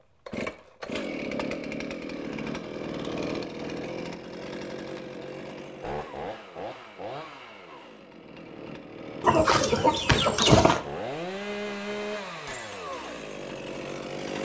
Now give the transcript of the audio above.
(no speech)